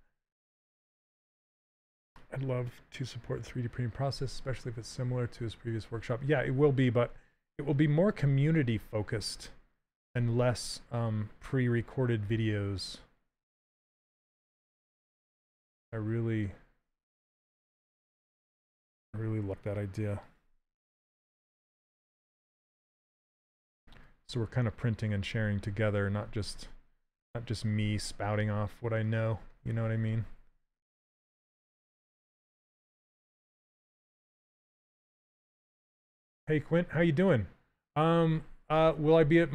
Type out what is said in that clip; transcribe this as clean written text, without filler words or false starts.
I'd love to support 3D printing process, especially if it's similar to his previous workshop. Yeah, it will be, but it will be more community focused and less pre-recorded videos. I really like that idea. So we're kind of printing and sharing together, not just me spouting off what I know, you know what I mean? Hey Quint, how you doing? Will I be at